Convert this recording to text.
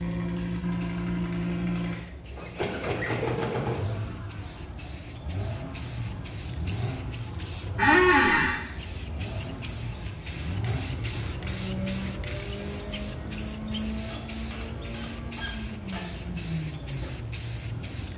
(no speech)